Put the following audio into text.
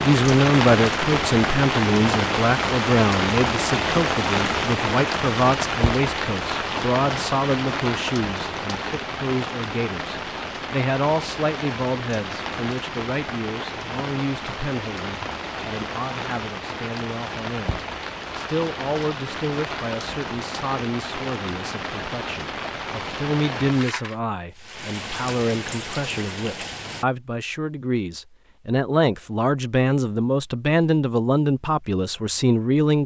These were known by their coats and pantaloons of black or brown, made to sit comfortably, with white cravats and waistcoats, broad, solid-looking shoes, and thick hose or gaiters. They had all slightly bald heads, from which the right ears, long used to pen-holding, had an odd habit of standing off on end. Still all were distinguished by a certain sodden swarthiness of complexion, a filmy dimness of eye, and pallor and compression of lip, arrived by sure degrees, and at length large bands of the most abandoned of a London populace were seen reeling